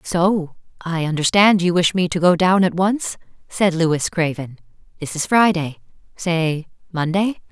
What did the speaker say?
"So, I understand you wish me to go down at once?" said Louis Craven. "This is Friday. Say, Monday?"